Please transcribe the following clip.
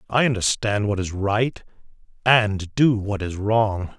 I understand what is right and do what is wrong.